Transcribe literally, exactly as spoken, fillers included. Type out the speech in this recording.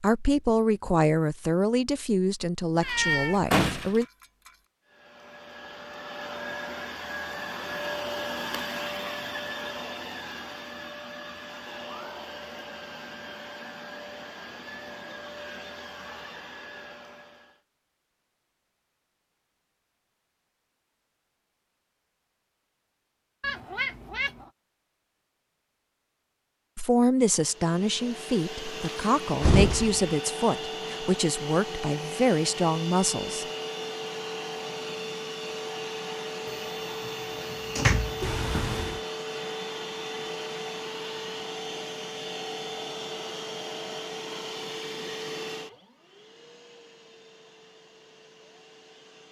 Our people require a thoroughly diffused intellectual life. A To perform this astonishing feat, the cockle makes use of its foot, which is worked by very strong muscles.